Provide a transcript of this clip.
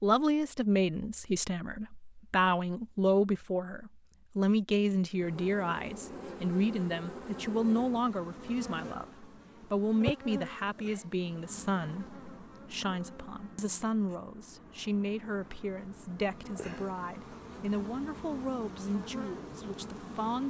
"Loveliest of maidens," he stammered, bowing low before her, "let me gaze into your dear eyes, and read in them that you will no longer refuse my love, but will make me the happiest being the sun shines upon." As the sun rose, she made her appearance decked as a bride in the wonderful robes and jewels which the fond